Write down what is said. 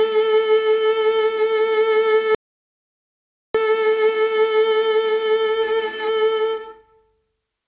(no speech)